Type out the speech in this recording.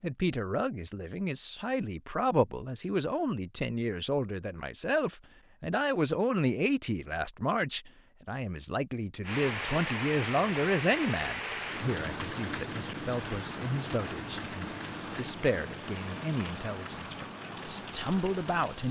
that Peter Rugg is living is highly probable, as he was only 10 years older than myself, and I was only 80 last March, and I am as likely to live 20 years longer as any man." Here I perceived that Mr. Felt was in his dotage, and despaired of gaining any intelligence from him. Tumbled about